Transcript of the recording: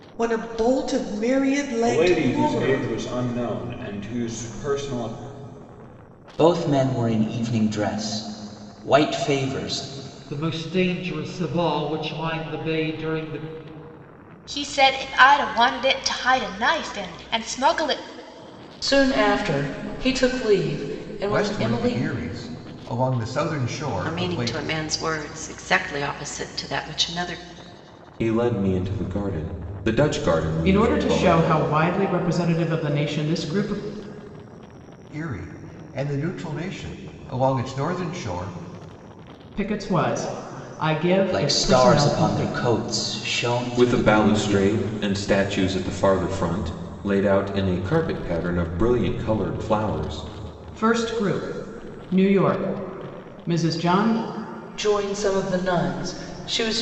when a bolt of myriad legged horror... A lady whose age was unknown and whose personal... Both men were in evening dress, white favors. The most dangerous of all which lined the bay during the... He said if I'd have wanted it to hide a knife in and smuggle it... Soon after, he took leave, and with Emily... Eries, along the southern shore... A meaning to a man's words, exactly opposite to that which another... He led me into the garden. The Dutch garden... In order to show how widely representative of the nation this group of... Erie, and the neutral nation, along its northern shore... Pickett's was... I give... Like stars upon their coats, shone... With a balustrade and statues at the farther front, laid out in a carpet pattern of brilliant colored flowers. First group, New York. Mrs. John... joined some of the nuns. She was